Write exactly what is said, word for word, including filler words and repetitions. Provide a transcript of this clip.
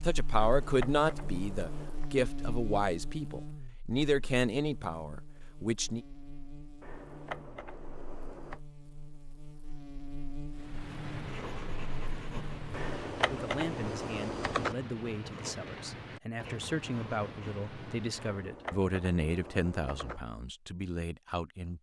Such a power could not be the gift of a wise people. Neither can any power which ne- With a lamp in his hand, he led the way to the cellars, and after searching about a little, they discovered it. Voted an aid of ten thousand pounds to be laid out in